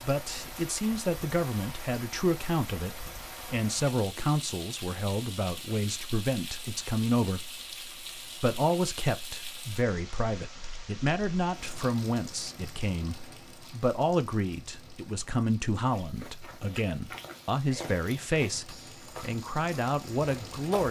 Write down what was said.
but it seems that the government had a true account of it, and several councils were held about ways to prevent its coming over. But all was kept very private. It mattered not from whence it came, but all agreed it was coming to Holland again, on his very face, and cried out what a glorious